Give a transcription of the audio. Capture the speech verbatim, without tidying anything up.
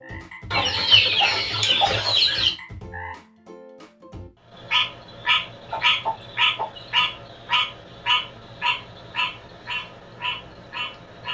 (no speech)